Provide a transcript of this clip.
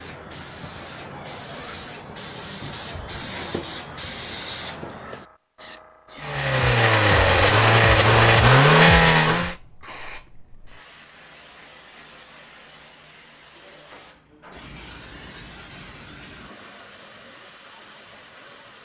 (no speech)